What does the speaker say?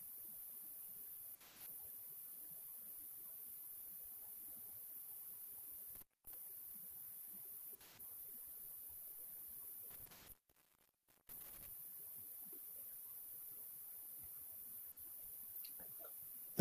(no speech)